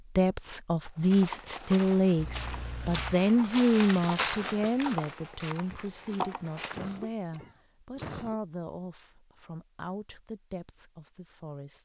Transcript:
depths of these still lakes, but then he remarked again that the tone proceeded not from there, but farther off, from out the depths of the forest.